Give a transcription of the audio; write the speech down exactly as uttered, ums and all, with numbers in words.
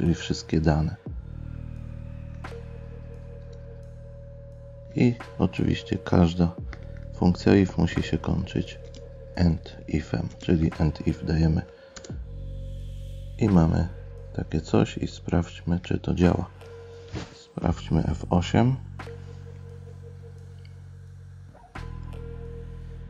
czyli wszystkie dane. I oczywiście każda funkcja if musi się kończyć end ifem, czyli end if dajemy i mamy takie coś i sprawdźmy, czy to działa. Sprawdźmy F osiem.